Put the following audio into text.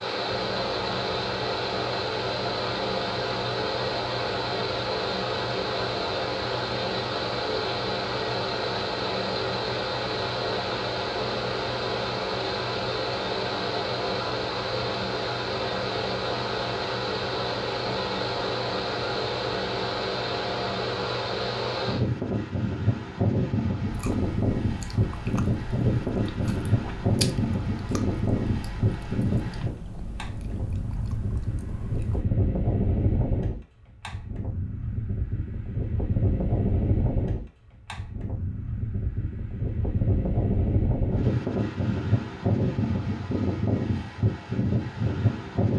(no speech)